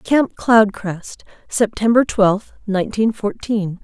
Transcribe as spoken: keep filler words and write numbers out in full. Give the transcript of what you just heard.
Camp Cloudcrest, September twelfth, nineteen fourteen.